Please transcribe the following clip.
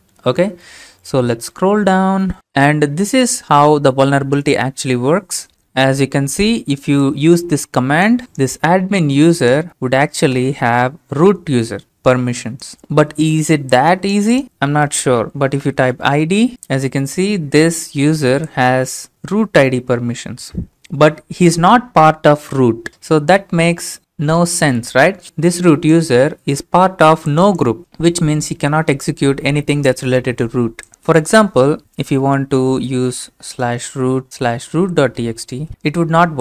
Okay, so let's scroll down, and this is how the vulnerability actually works. As you can see, if you use this command, this admin user would actually have root user permissions. But is it that easy? I'm not sure. But if you type ID, as you can see, this user has root ID permissions, but he's not part of root. So that makes no sense, right? This root user is part of no group, which means he cannot execute anything that's related to root. For example, if you want to use /root/root.txt, it would not work.